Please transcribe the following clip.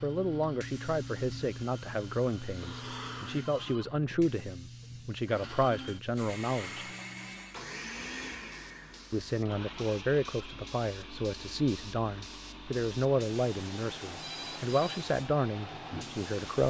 For a little longer she tried for his sake not to have growing pains, and she felt she was untrue to him when she got a prize for general knowledge. He was sitting on the floor very close to the fire so as to see to darn, for there was no other light in the nursery, and while she sat darning, she heard a crow.